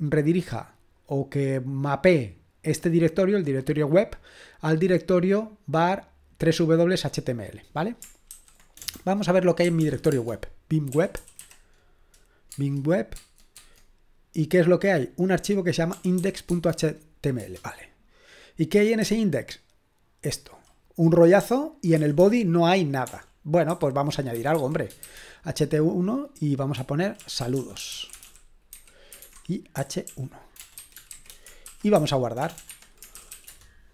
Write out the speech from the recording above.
redirija o que mapee este directorio, el directorio web, al directorio var 3w.html, ¿vale? Vamos a ver lo que hay en mi directorio web. Vim web. ¿Y qué es lo que hay? Un archivo que se llama index.html, ¿vale? ¿Y qué hay en ese index? Esto, un rollazo, y en el body no hay nada. Bueno, pues vamos a añadir algo, hombre. ht1 y vamos a poner saludos. Y h1. Y vamos a guardar.